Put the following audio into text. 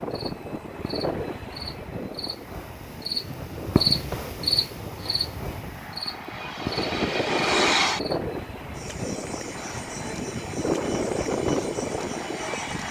(no speech)